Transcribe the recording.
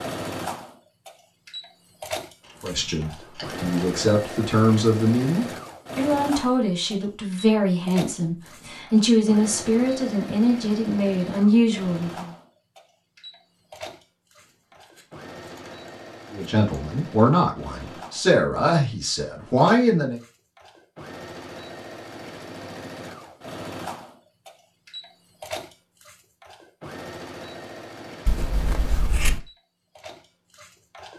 Question. Do you accept the terms of the meeting? Everyone told us she looked very handsome, and she was in a spirited and energetic mood, unusual with her. A gentleman or not one? Sarah, he said, why in the name?